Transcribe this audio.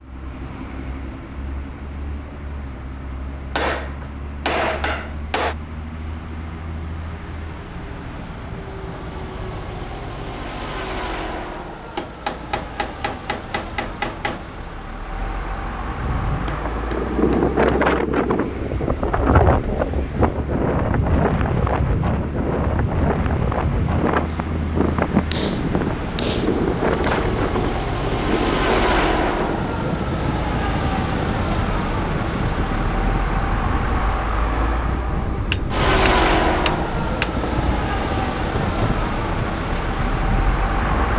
(no speech)